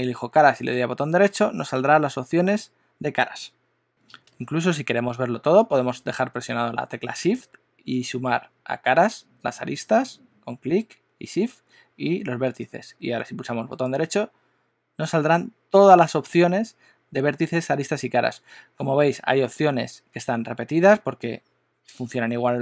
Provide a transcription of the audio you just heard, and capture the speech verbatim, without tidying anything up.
elijo caras y le doy a botón derecho, nos saldrán las opciones de caras. Incluso si queremos verlo todo, podemos dejar presionado la tecla Shift y sumar a caras las aristas con clic y Shift y los vértices. Y ahora si pulsamos botón derecho, nos saldrán todas las opciones de vértices, aristas y caras. Como veis, hay opciones que están repetidas porque funcionan igual